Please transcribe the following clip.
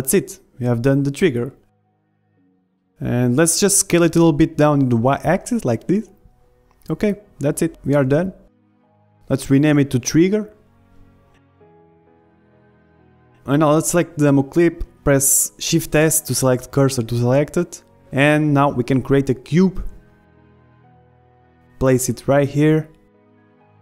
That's it, we have done the trigger. And let's just scale it a little bit down in the y-axis like this. Okay, that's it, we are done. Let's rename it to trigger. And now let's select the demo clip, press Shift S to select cursor to select it. And now we can create a cube. Place it right here.